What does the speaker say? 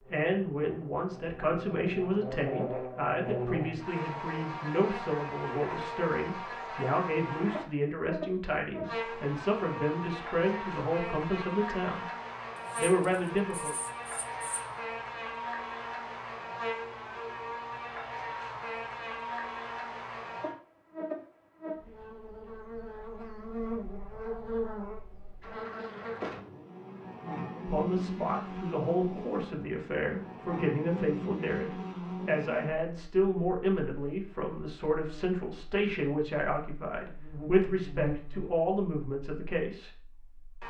And once that consummation was attained, I, that previously had breathed no syllable of what was stirring, now gave loose to the interesting tidings, and suffered them to spread through the whole compass of the town. They were rather difficult. On the spot through the whole course of the affair, for giving a faithful narrative, as I had still more eminently from the sort of central station which I occupied, with respect to all the movements of the case.